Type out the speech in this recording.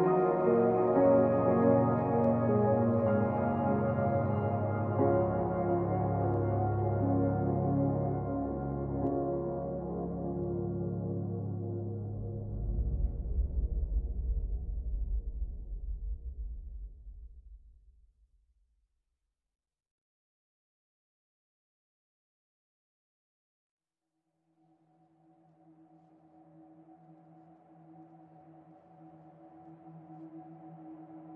(no speech)